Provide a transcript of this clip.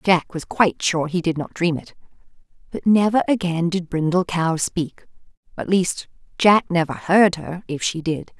Jack was quite sure he did not dream it. But never again did Brindle Cow speak. At least, Jack never heard her, if she did.